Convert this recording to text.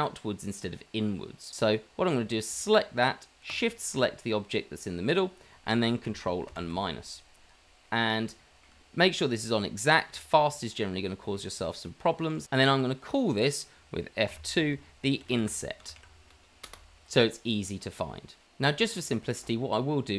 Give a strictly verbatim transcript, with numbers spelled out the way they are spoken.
outwards instead of inwards. So what I'm going to do is select that, shift select the object that's in the middle, and then control and minus. And make sure this is on exact. Fast is generally going to cause yourself some problems. And then I'm going to call this with F two the inset, so it's easy to find. Now, just for simplicity, what I will do